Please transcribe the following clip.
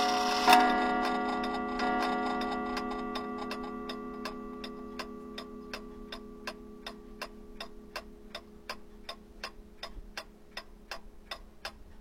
(no speech)